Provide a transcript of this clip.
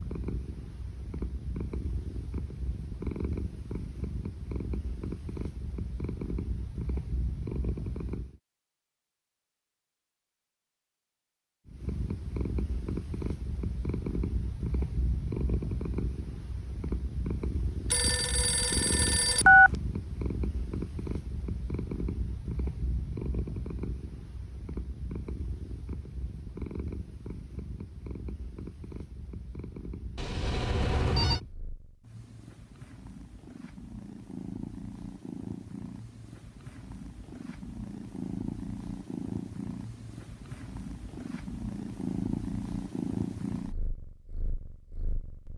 (no speech)